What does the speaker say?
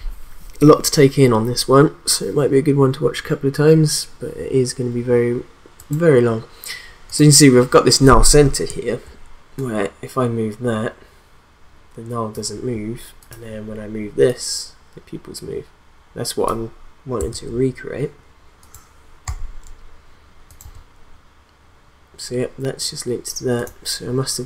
A lot to take in on this one, so it might be a good one to watch a couple of times, but it is going to be very, very long. So you can see we've got this null centered here, where if I move that, the null doesn't move, and then when I move this, the pupils move. That's what I'm wanting to recreate. So yep, that's just linked to that. So I must have